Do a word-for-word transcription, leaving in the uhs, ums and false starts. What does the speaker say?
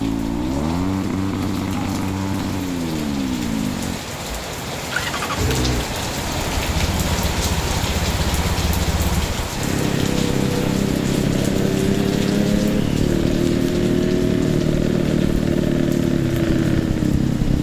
(no speech)